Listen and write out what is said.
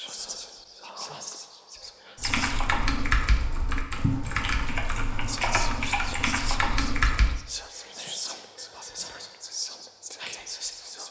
(no speech)